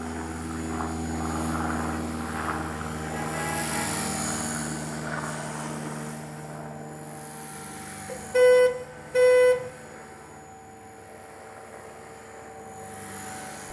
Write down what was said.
(no speech)